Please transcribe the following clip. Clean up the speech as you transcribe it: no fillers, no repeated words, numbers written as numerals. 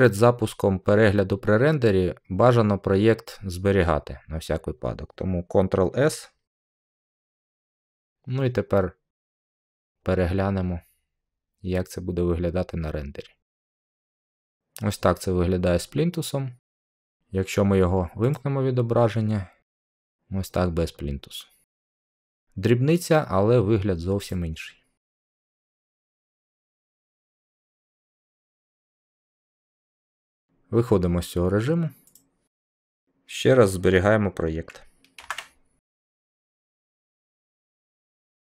Перед запуском перегляду при рендері бажано проєкт зберігати на всяк випадок. Тому Ctrl-S. Ну і тепер переглянемо, як це буде виглядати на рендері. Ось так це виглядає з плінтусом. Якщо ми його вимкнемо відображення, ось так без плінтусу. Дрібниця, але вигляд зовсім інший. Виходимо з цього режиму. Ще раз зберігаємо проєкт.